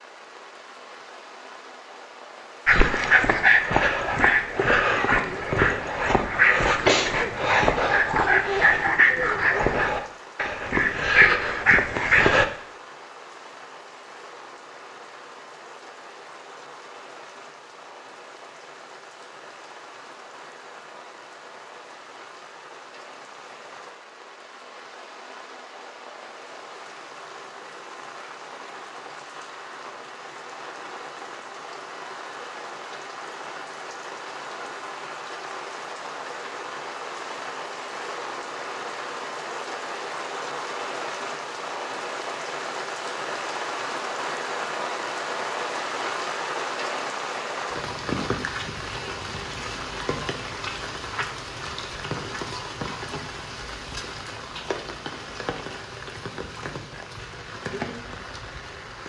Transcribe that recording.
(no speech)